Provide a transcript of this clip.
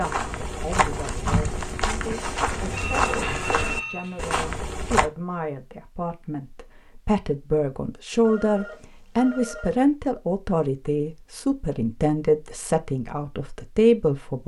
General, he admired the apartment, patted Berg on the shoulder, and with parental authority superintended the setting out of the table for